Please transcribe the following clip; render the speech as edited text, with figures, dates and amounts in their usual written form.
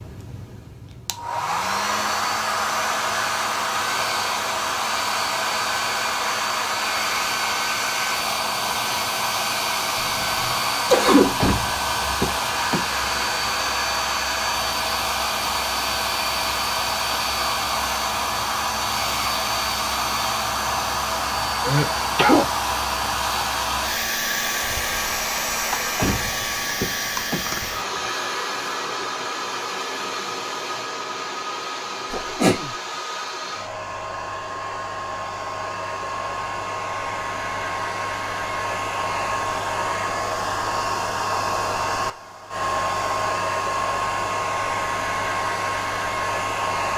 (no speech)